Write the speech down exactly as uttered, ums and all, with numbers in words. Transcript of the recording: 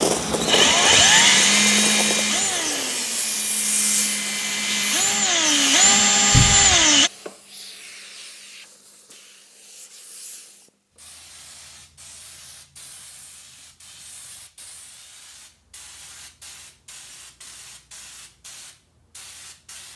(no speech)